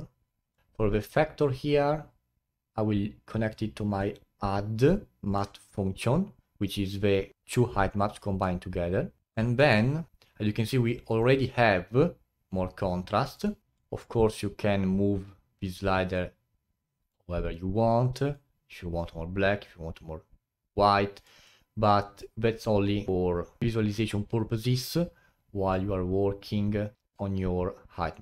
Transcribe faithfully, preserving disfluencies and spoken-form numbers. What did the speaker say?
For the factor here, I will connect it to my add mat function, which is the two height maps combined together. And then, as you can see, we already have more contrast. Of course, you can move this slider however you want. If you want more black, if you want more white, but that's only for visualization purposes while you are working on your height.